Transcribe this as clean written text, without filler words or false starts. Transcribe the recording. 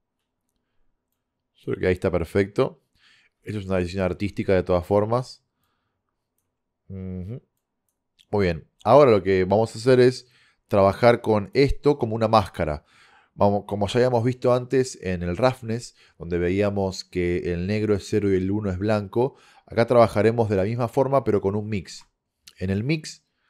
Yo creo que ahí está perfecto. Esto es una decisión artística de todas formas. Muy bien. Ahora lo que vamos a hacer es trabajar con esto como una máscara. Como ya habíamos visto antes en el roughness, donde veíamos que el negro es 0 y el 1 es blanco, acá trabajaremos de la misma forma pero con un mix. En el mix